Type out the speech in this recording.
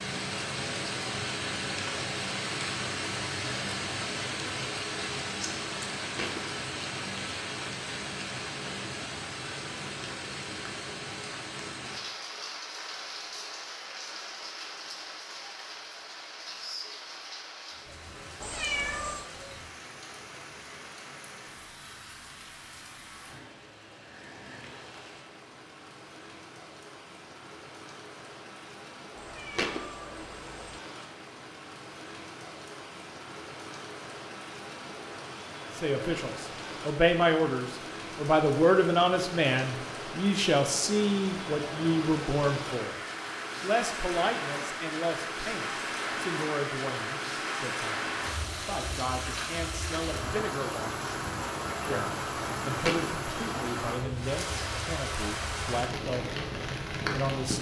Say, officials, obey my orders, or by the word of an honest man, ye shall see what ye were born for. Less politeness and less pain, Senora Duane, said Tom. By God, the can't smell of vinegar wine. Well, and covered completely by an immense canopy of black velvet, and on the